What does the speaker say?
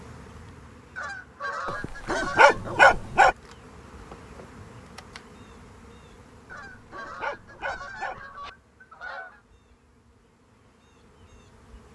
(no speech)